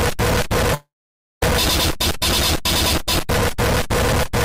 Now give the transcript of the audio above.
(no speech)